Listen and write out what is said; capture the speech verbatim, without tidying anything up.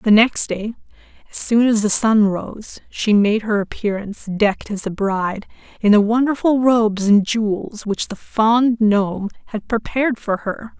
The next day, as soon as the sun rose, she made her appearance, decked as a bride, in the wonderful robes and jewels which the fond gnome had prepared for her.